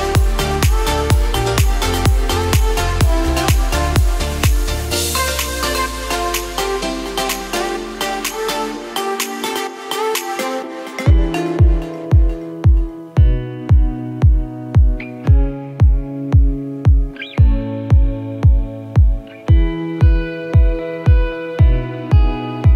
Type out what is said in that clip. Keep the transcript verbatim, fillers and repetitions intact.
(no speech)